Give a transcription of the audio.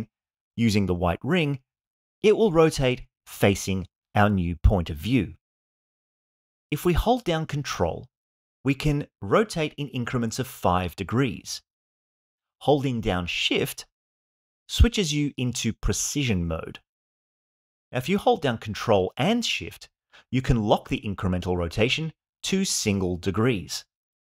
using the white ring, it will rotate facing our new point of view. If we hold down Control, we can rotate in increments of 5 degrees. Holding down Shift switches you into precision mode. Now, if you hold down Control and Shift, you can lock the incremental rotation to single degrees.